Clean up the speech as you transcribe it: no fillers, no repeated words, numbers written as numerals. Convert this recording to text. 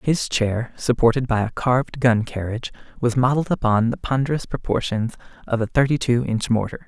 His chair, supported by a carved gun carriage, was modeled upon the ponderous proportions of a 32-inch mortar.